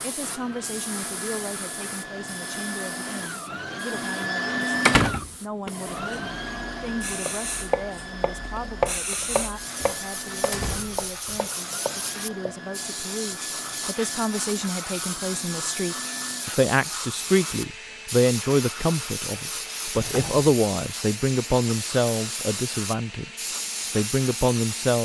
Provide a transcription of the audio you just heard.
If this conversation with the real life had taken place in the chamber of the inn, it would have had no reason. No one would have heard me. Things would have rested there, and it is probable that we should not have had to relate any of the occurrences which the reader is about to peruse. But this conversation had taken place in the street. If they act discreetly, they enjoy the comfort of it. But if otherwise, they bring upon themselves a disadvantage. They bring upon themselves